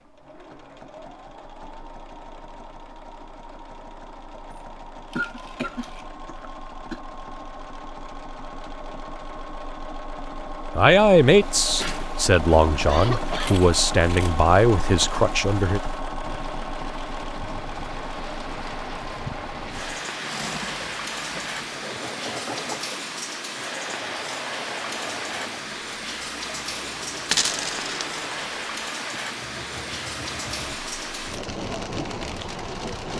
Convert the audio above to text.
"Aye, aye, mates," said Long John, who was standing by with his crutch under it.